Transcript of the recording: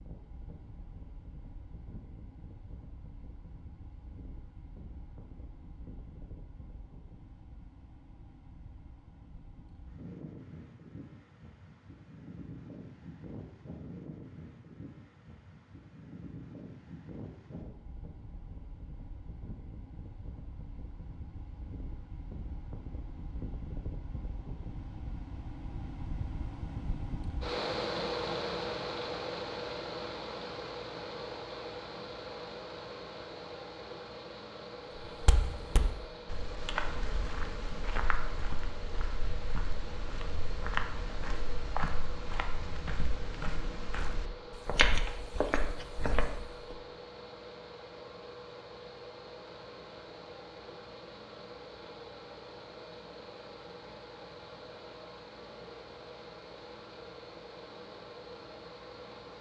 (no speech)